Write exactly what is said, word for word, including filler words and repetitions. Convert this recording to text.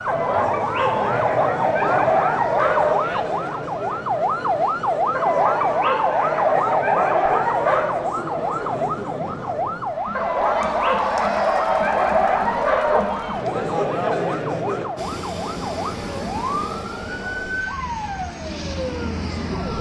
(no speech)